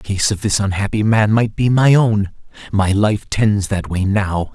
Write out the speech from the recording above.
case of this unhappy man might be my own. My life tends that way now.